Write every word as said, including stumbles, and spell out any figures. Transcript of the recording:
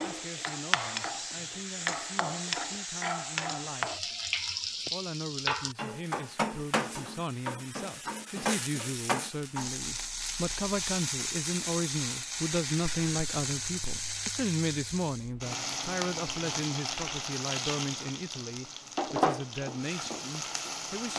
I scarcely know him. I think I have seen him three times in my life. All I know relating to him is through Pisani himself. It is usual, certainly. But Cavalcanti is an original who does nothing like other people. He told me this morning that tired of letting his property lie dormant in Italy, which is a dead nation, he wished